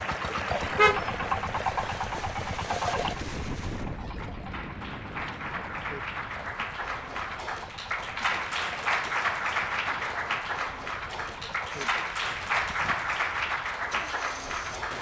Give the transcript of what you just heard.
(no speech)